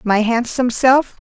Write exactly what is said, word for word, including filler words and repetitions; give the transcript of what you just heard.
My handsome self?